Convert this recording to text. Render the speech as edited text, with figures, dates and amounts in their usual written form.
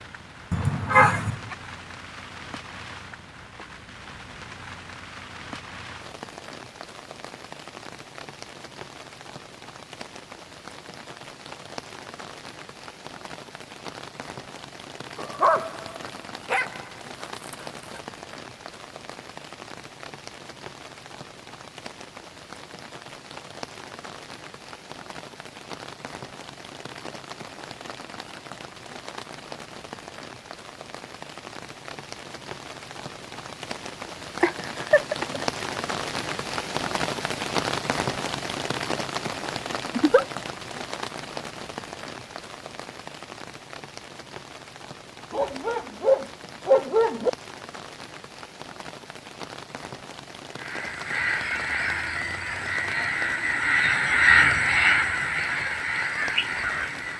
(no speech)